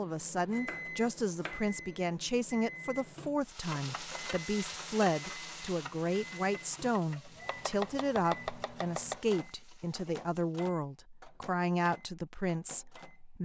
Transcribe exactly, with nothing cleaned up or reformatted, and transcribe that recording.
of a sudden, just as the prince began chasing it for the fourth time, the beast fled to a great white stone, tilted it up, and escaped into the other world, crying out to the prince,